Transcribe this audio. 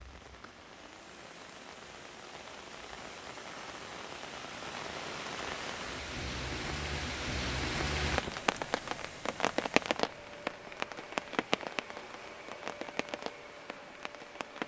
(no speech)